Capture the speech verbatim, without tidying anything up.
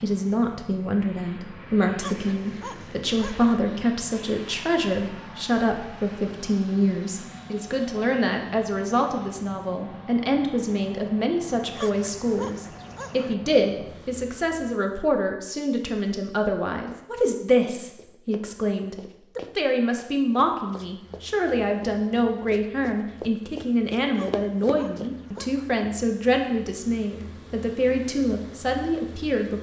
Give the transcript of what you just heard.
"It is not to be wondered at," remarked the King, "that your father kept such a treasure shut up for fifteen years. It is good to learn that, as a result of this novel, an end was made of many such boys' schools. If he did, his success as a reporter soon determined him otherwise. What is this?" he exclaimed. "The fairy must be mocking me. Surely I have done no great harm in kicking an animal that annoyed me." The two friends so dreadfully dismayed that the Fairy Tulip suddenly appeared before